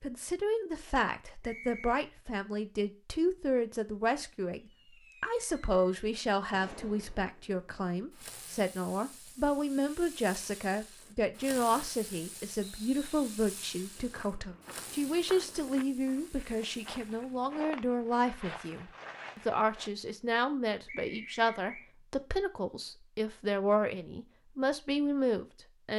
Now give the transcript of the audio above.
Considering the fact that the Bright family did 2/3 of the rescuing, I suppose we shall have to respect your claim, said Nora. But remember, Jessica, that generosity is a beautiful virtue to cultivate. She wishes to leave you because she can no longer endure life with you. The arches is now met by each other. The pinnacles, if there were any, must be removed, and